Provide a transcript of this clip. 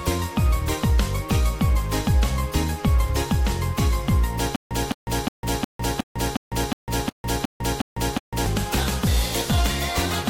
(no speech)